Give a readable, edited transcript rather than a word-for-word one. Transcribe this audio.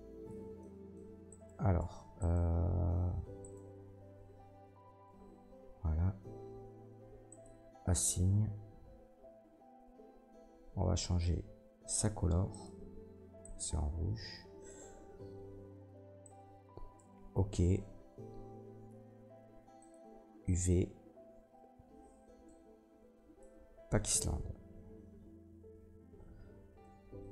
Alors, voilà. Assigne. On va changer sa couleur. C'est en rouge. OK. UV. Pakistan.